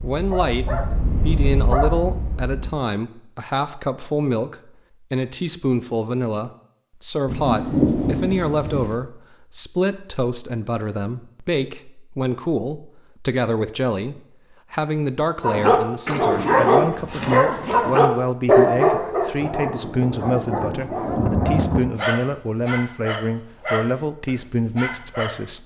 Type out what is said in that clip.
When light, beat in a little at a time a half cupful milk and a teaspoonful vanilla. Serve hot. If any are left over, split, toast, and butter them. Bake, when cool, together with jelly, having the dark layer in the center. Add 1 cup of milk, 1 well-beaten egg, 3 tablespoons of melted butter, and a teaspoon of vanilla or lemon flavoring, or a level teaspoon of mixed spices.